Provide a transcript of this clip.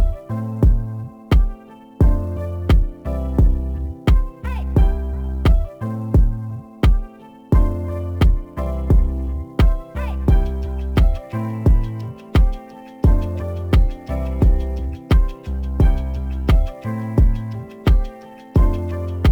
(no speech)